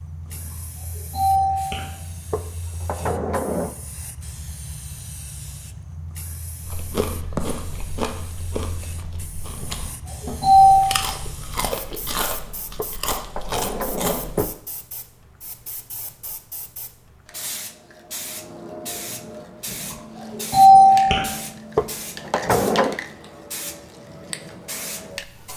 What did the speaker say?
(no speech)